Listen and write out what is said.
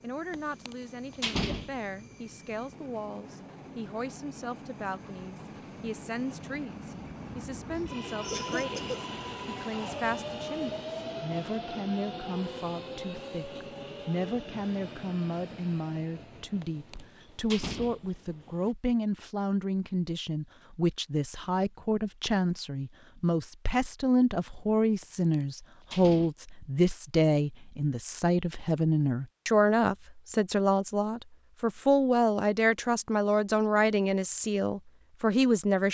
In order not to lose anything of the affair, he scales the walls, he hoists himself to balconies, he ascends trees, he suspends himself to gratings, he clings fast to chimneys. Never can there come fog too thick, never can there come mud and mire too deep, to assort with the groping and floundering condition which this High Court of Chancery, most pestilent of hoary sinners, holds this day in the sight of heaven and earth. Sure enough, said Sir Launcelot, for full well I dare trust my lord's own writing and his seal, for he was never